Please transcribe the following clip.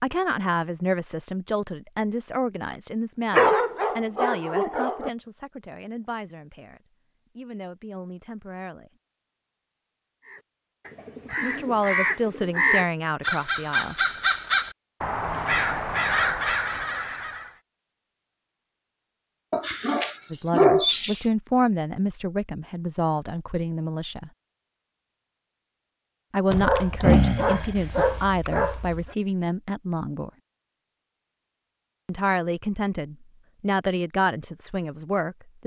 I cannot have his nervous system jolted and disorganized in this manner, and his value as a confidential secretary and advisor impaired, even though it be only temporarily." Mr. Waller was still sitting staring out across the aisle. His letter was to inform them that Mr. Wickham had resolved on quitting the militia. "I will not encourage the impudence of either by receiving them at Longbourn." Entirely contented, now that he had got into the swing of his work,